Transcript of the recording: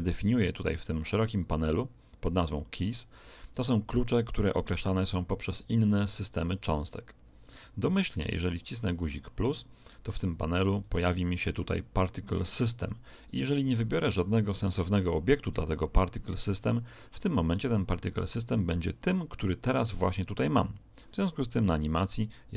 definiuję tutaj w tym szerokim panelu pod nazwą keys, to są klucze, które określane są poprzez inne systemy cząstek. Domyślnie, jeżeli wcisnę guzik plus, to w tym panelu pojawi mi się tutaj Particle System. I jeżeli nie wybiorę żadnego sensownego obiektu dla tego Particle System, w tym momencie ten Particle System będzie tym, który teraz właśnie tutaj mam. W związku z tym na animacji